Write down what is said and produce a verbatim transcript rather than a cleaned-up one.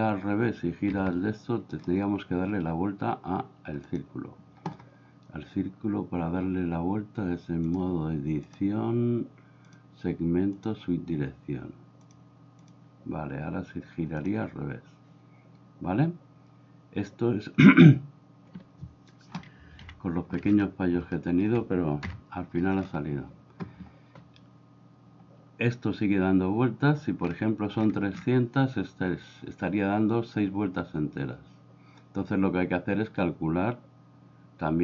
al revés y gira el de esto, tendríamos que darle la vuelta a el círculo. Al círculo, para darle la vuelta, es en modo edición, segmento, switch dirección. Vale, ahora se giraría al revés. ¿Vale? Esto es con los pequeños fallos que he tenido, pero al final ha salido. Esto sigue dando vueltas. Si por ejemplo son trescientas, este es, estaría dando seis vueltas enteras. Entonces lo que hay que hacer es calcular